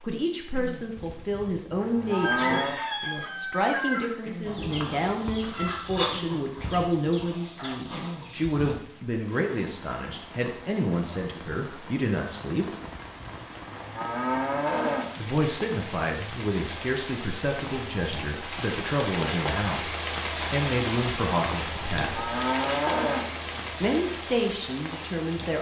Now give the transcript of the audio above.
Could each person fulfill his own nature, the most striking differences in endowment and fortune would trouble nobody's dreams. She would have been greatly astonished had anyone said to her, "You do not sleep?" The boy signified with a scarcely perceptible gesture that the trouble was in the house, and made room for Hawkins to pass. Men's station determines their